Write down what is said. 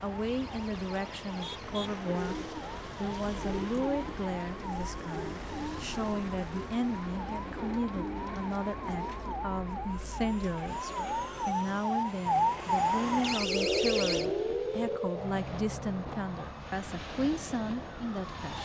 Away in the direction of Courbevoie there was a lurid glare in the sky, showing that the enemy had committed another act of incendiarism, and now and then the booming of artillery echoed like distant thunder. Press a puissant in that fashion.